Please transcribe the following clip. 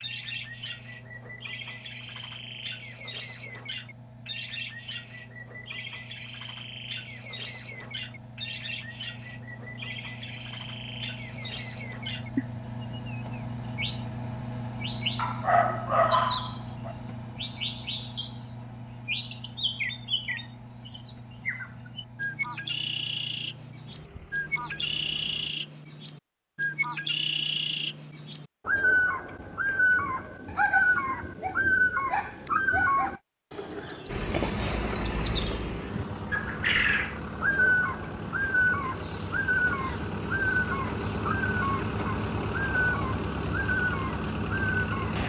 (no speech)